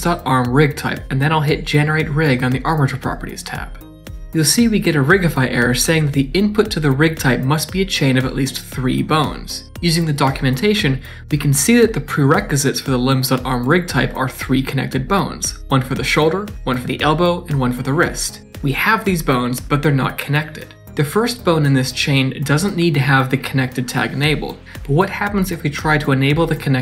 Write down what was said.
Set arm rig type, and then I'll hit generate rig on the Armature Properties tab. You'll see we get a Rigify error saying that the input to the rig type must be a chain of at least 3 bones. Using the documentation, we can see that the prerequisites for the limbs.arm rig type are 3 connected bones, one for the shoulder, one for the elbow, and one for the wrist. We have these bones, but they're not connected. The first bone in this chain doesn't need to have the connected tag enabled, but what happens if we try to enable the connected